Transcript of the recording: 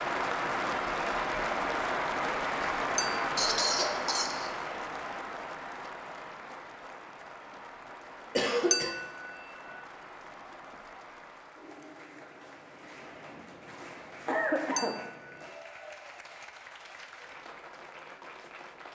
(no speech)